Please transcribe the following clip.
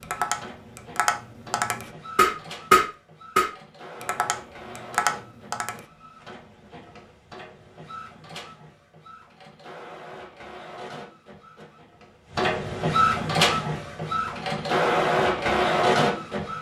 (no speech)